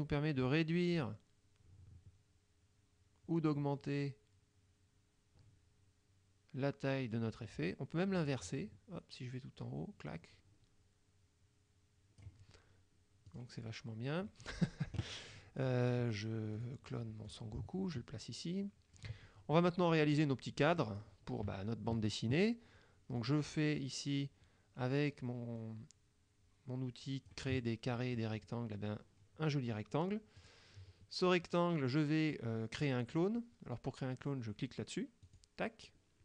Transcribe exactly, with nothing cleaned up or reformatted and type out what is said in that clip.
nous permet de réduire ou d'augmenter la taille de notre effet. On peut même l'inverser. Hop, si je vais tout en haut, clac. Donc c'est vachement bien. euh, je clone mon Son Goku, je le place ici. On va maintenant réaliser nos petits cadres pour bah, notre bande dessinée. Donc je fais ici, avec mon, mon outil créer des carrés et des rectangles, eh bien, un joli rectangle. Ce rectangle, je vais euh, créer un clone. Alors pour créer un clone, je clique là-dessus. Tac.